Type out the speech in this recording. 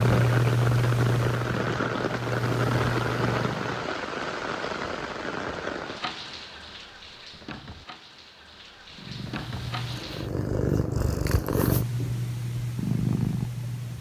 (no speech)